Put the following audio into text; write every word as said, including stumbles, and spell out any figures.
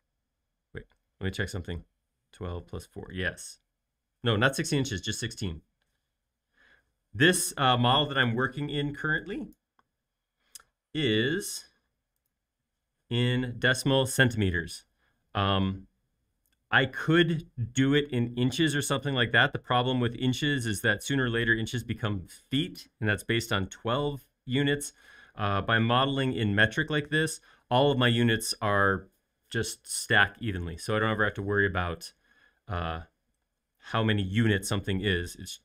Wait, let me check something. twelve plus four, yes. No, not sixteen inches, just sixteen. This uh, model that I'm working in currently is in decimal centimeters. Um, I could do it in inches or something like that. The problem with inches is that sooner or later inches become feet, and that's based on twelve units. Uh, by modeling in metric like this, all of my units are just stack evenly. So I don't ever have to worry about uh, how many units something is. It's